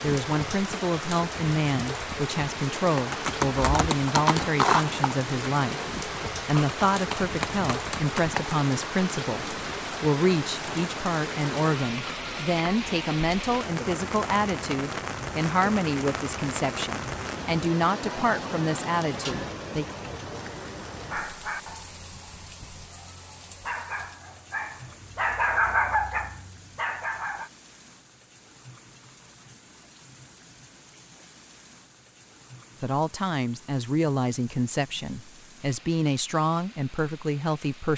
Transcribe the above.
There is one principle of health in man which has control over all the involuntary functions of his life, and the thought of perfect health impressed upon this principle will reach each part and organ. Then take a mental and physical attitude in harmony with this conception, and do not depart from this attitude. At all times as realizing conception, as being a strong and perfectly healthy person.